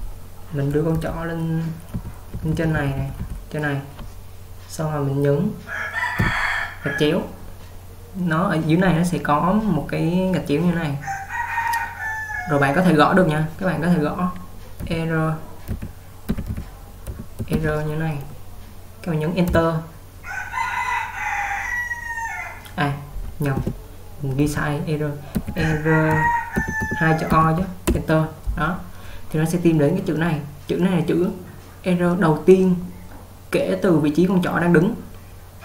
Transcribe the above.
mình đưa con trỏ lên trên này này, trên này, xong rồi mình nhấn gạch chéo. Nó ở dưới này nó sẽ có một cái gạch chéo như này, rồi bạn có thể gõ được nha, các bạn có thể gõ error như này, các bạn nhấn enter. Nhầm, mình ghi sai, error 2 chữ O chứ, enter. Đó thì nó sẽ tìm đến cái chữ này là chữ error đầu tiên kể từ vị trí con trỏ đang đứng.